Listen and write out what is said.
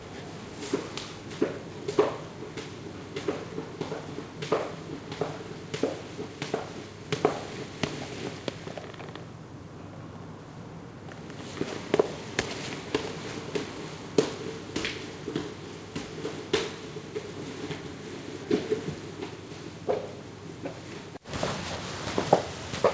(no speech)